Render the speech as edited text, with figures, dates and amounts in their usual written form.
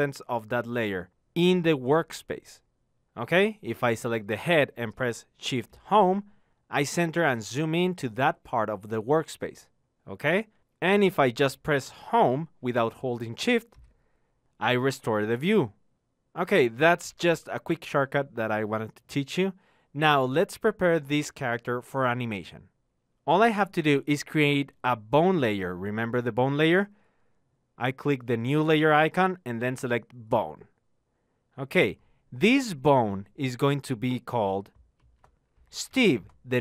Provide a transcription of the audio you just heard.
of that layer in the workspace. Okay, if I select the head and press Shift Home, I center and zoom in to that part of the workspace. Okay, and if I just press Home without holding Shift, I restore the view. Okay, that's just a quick shortcut that I wanted to teach you. Now let's prepare this character for animation. All I have to do is create a bone layer. Remember the bone layer? I click the new layer icon and then select bone. Okay, this bone is going to be called Steve, the